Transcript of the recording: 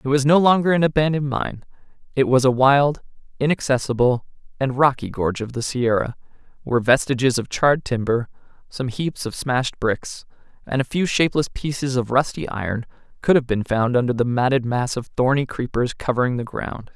It was no longer an abandoned mine. It was a wild, inaccessible, and rocky gorge of the Sierra, where vestiges of charred timber, some heaps of smashed bricks, and a few shapeless pieces of rusty iron could have been found under the matted mass of thorny creepers covering the ground.